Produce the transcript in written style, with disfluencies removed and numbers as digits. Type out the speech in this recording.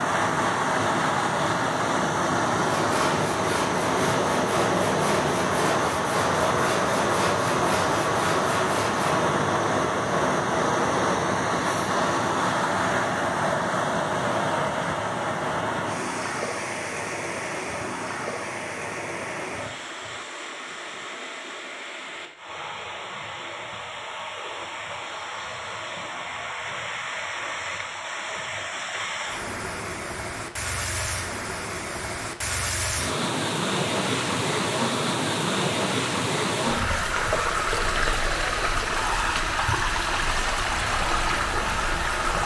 (no speech)